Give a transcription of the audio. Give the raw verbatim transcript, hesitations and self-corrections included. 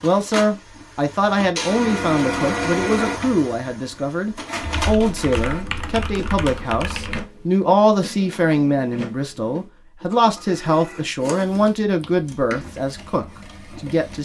Well, sir, I thought I had only found a cook, but it was a crew I had discovered. Old sailor, kept a public house, knew all the seafaring men in Bristol, had lost his health ashore, and wanted a good berth as cook to get to